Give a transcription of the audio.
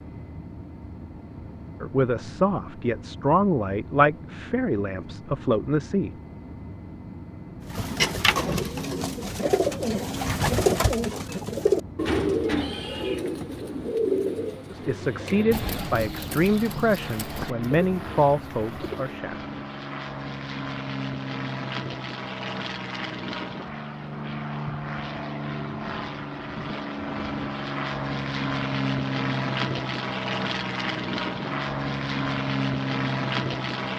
with a soft yet strong light like fairy lamps afloat in the sea. Is succeeded by extreme depression when many false hopes are shattered.